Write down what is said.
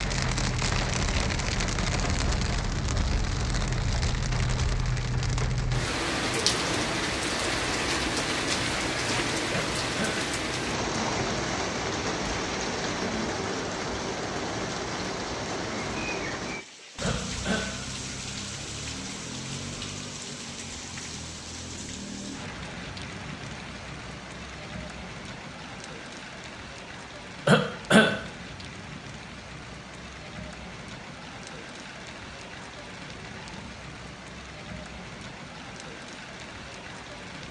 (no speech)